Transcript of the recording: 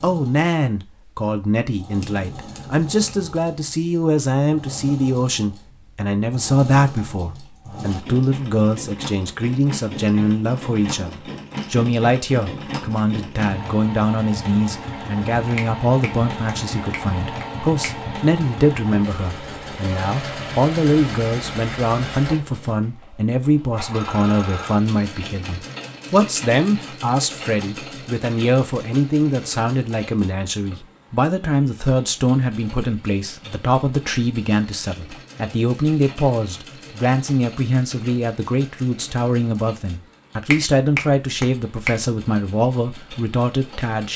"Oh, Nan!" called Nettie, in delight. "I'm just as glad to see you as I am to see the ocean, and I never saw that before," and the two little girls exchanged greetings of genuine love for each other. "Show me a light here," commanded Tad, going down on his knees and gathering up all the burnt matches he could find. Of course Nettie did remember her, and now all the little girls went around hunting for fun in every possible corner where fun might be hidden. "What's them?" asked Freddie, with an ear for anything that sounded like a menagerie. By the time the third stone had been put in place, the top of the tree began to settle. At the opening they paused, glancing apprehensively at the great roots towering above them. "At least I didn't try to shave the professor with my revolver," retorted Tad